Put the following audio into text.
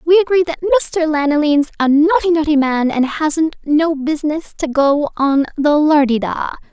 We agree that Mr. Lanoline's a naughty man and hasn't no business to go on the lar-di-da.